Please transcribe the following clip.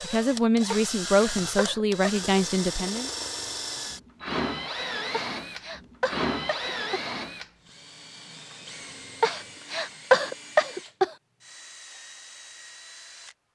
Because of women's recent growth and socially recognized independence?